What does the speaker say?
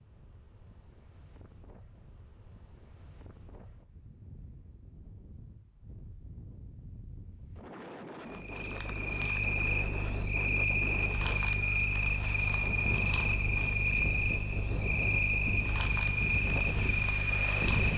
(no speech)